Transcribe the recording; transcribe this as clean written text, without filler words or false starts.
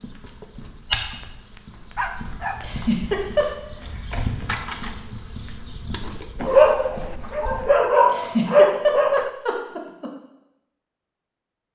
(no speech)